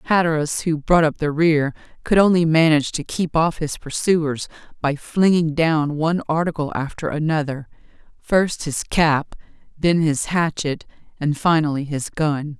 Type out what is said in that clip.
Hatteras, who brought up the rear, could only manage to keep off his pursuers by flinging down one article after another, first his cap, then his hatchet, and finally his gun.